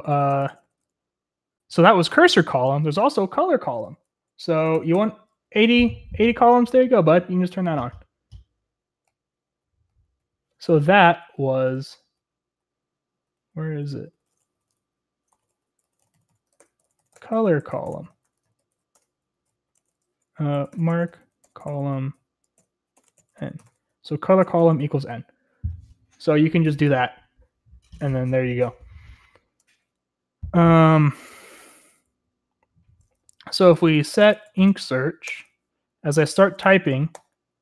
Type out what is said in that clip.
so that was cursor column. There's also color column. So you want 80 columns? There you go, bud. You can just turn that on. So that was, where is it? Color column. Mark column n. So color column equals n. So you can just do that. And then there you go. So if we set ink search, as I start typing,